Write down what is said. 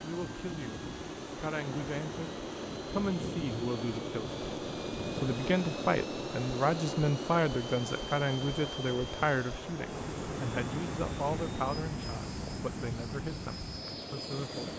We will kill you. Kara and Guja answered. Come and see who will do the killing. So they began to fight, and Raj's men fired their guns at Kara and Guja till they were tired of shooting, and had used up all their powder and shot, but they never hit them, because they were full.